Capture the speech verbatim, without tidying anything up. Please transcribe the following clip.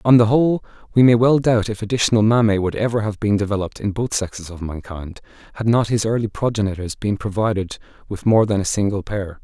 On the whole, we may well doubt if additional mammae would ever have been developed in both sexes of mankind, had not his early progenitors been provided with more than a single pair.